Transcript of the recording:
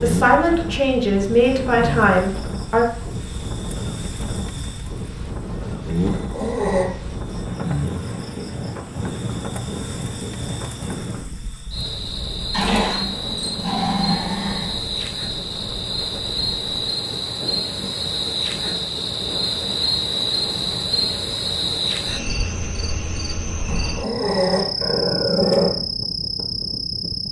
The silent changes made by time are